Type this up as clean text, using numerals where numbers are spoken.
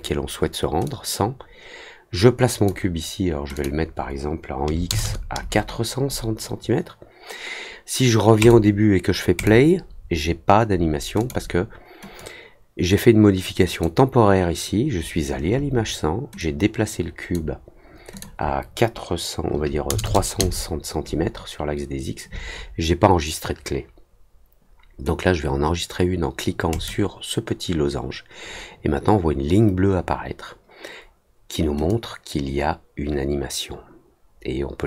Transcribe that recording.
auquel on souhaite se rendre, 100. Je place mon cube ici, alors je vais le mettre par exemple en X à 400 cm. Si je reviens au début et que je fais play, j'ai pas d'animation parce que j'ai fait une modification temporaire ici. Je suis allé à l'image 100, j'ai déplacé le cube à 400, on va dire 360 cm sur l'axe des X. J'ai pas enregistré de clé. Donc là, je vais en enregistrer une en cliquant sur ce petit losange. Et maintenant, on voit une ligne bleue apparaître qui nous montre qu'il y a une animation. Et on peut